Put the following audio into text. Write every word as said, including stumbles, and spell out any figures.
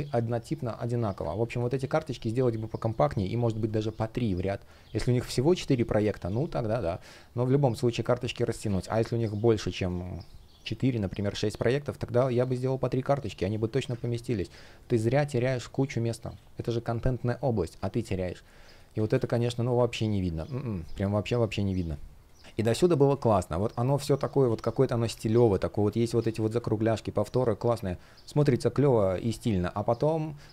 однотипно одинаково. В общем, вот эти карточки сделать бы покомпактнее и, может быть, даже по три в ряд. Если у них всего четыре проекта, ну тогда да. Но в любом случае карточки растянуть. А если у них больше, чем четыре, например, шесть проектов, тогда я бы сделал по три карточки, они бы точно поместились. Ты зря теряешь кучу места. Это же контентная область, а ты теряешь. И вот это, конечно, ну вообще не видно. М-м, прям вообще-вообще не видно. И до сюда было классно. Вот оно все такое, вот какое-то оно стилевое, такое вот есть вот эти вот закругляшки, повторы классные. Смотрится клево и стильно. А потом